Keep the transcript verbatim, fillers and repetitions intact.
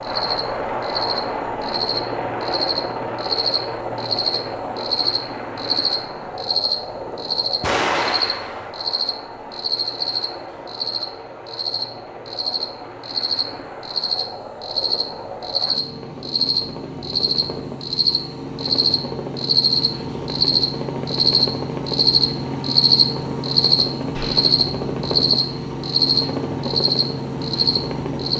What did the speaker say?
(no speech)